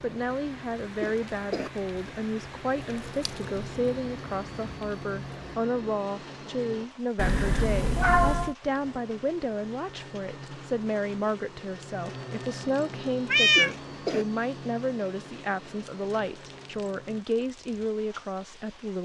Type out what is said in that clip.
But Nellie had a very bad cold and was quite unfit to go sailing across the harbor on a raw, chilly November day. "I'll sit down by the window and watch for it," said Mary Margaret to herself. If the snow came thicker, they might never notice the absence of the light. Shore and gazed eagerly across at the little